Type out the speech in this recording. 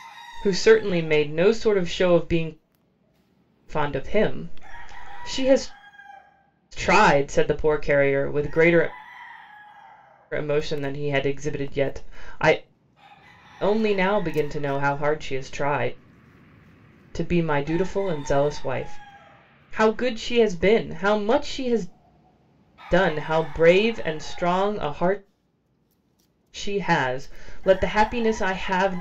who certainly made no sort of show of being fond of him. "She has tried," said the poor carrier, with greater emotion than he had exhibited yet. "I only now begin to know how hard she has tried to be my dutiful and zealous wife. How good she has been, how much she has done, how brave and strong a heart she has. Let the happiness I have